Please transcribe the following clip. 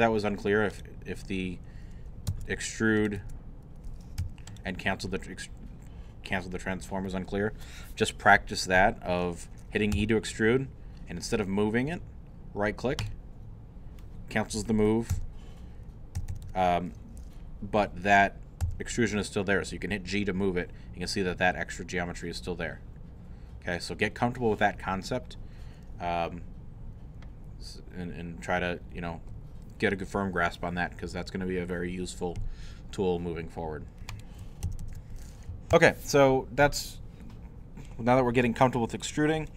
That was unclear if the extrude and cancel the transform is unclear. Just practice that of hitting E to extrude, and instead of moving it, right click, cancels the move, but that extrusion is still there, so you can hit G to move it. You can see that that extra geometry is still there. Okay, so get comfortable with that concept, and try to, you know, get a firm grasp on that, because that's going to be a very useful tool moving forward. Okay, so that's, now that we're getting comfortable with extruding,